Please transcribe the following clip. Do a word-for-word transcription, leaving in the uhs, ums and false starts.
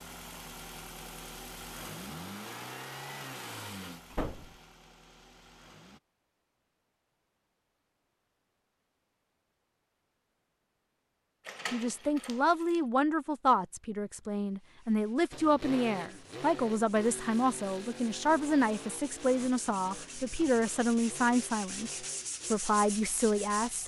You just think lovely, wonderful thoughts, Peter explained, and they lift you up in the air. Michael was up by this time also, looking as sharp as a knife, as six blades in a saw, but Peter, suddenly signed silence, replied, "You silly ass.